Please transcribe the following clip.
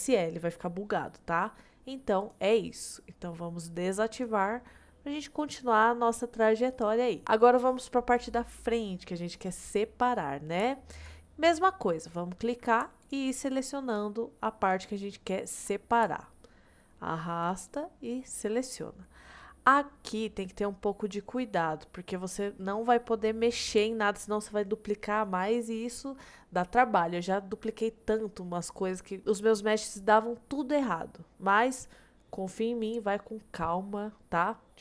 ele vai ficar bugado, tá? Então, é isso. Então, vamos desativar pra gente continuar a nossa trajetória aí. Agora, vamos pra parte da frente, que a gente quer separar, né? Mesma coisa, vamos clicar e ir selecionando a parte que a gente quer separar. Arrasta e seleciona. Aqui tem que ter um pouco de cuidado, porque você não vai poder mexer em nada, senão você vai duplicar mais e isso dá trabalho. Eu já dupliquei tanto umas coisas que os meus meshes davam tudo errado. Mas confia em mim, vai com calma, tá?